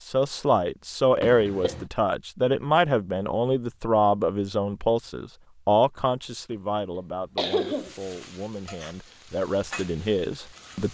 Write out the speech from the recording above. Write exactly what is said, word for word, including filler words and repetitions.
So slight, so airy was the touch, that it might have been only the throb of his own pulses, all consciously vital about the wonderful woman hand that rested in his.